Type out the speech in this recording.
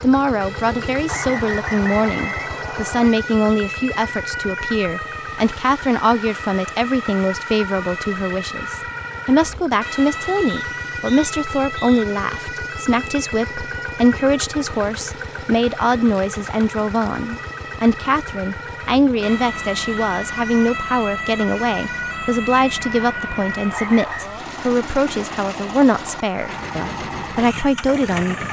The morrow brought a very sober-looking morning, the sun making only a few efforts to appear, and Catherine augured from it everything most favourable to her wishes. "I must go back to Miss Tilney." But Mr. Thorpe only laughed, smacked his whip, encouraged his horse, made odd noises, and drove on; and Catherine, angry and vexed as she was, having no power of getting away, was obliged to give up the point and submit. Her reproaches, however, were not spared. "But I quite doted on you.